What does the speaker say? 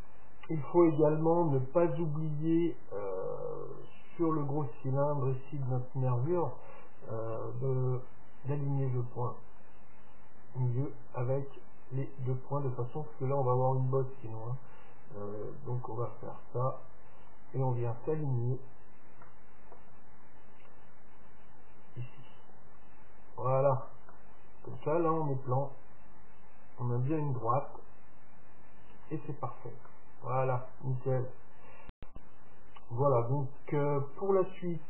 Il faut également ne pas oublier sur le gros cylindre ici de notre nervure d'aligner le point milieu avec les deux points de façon que là on va avoir une botte sinon. Donc on va faire ça et on vient s'aligner ici. Voilà. Comme ça là on est plan. On a bien une droite et c'est parfait. Voilà, nickel. Voilà, donc pour la suite,